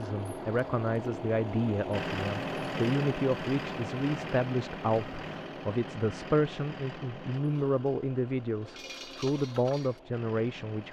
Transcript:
recognizes the idea of the unity of which is re-established out of its dispersion into innumerable individuals through the bond of generation which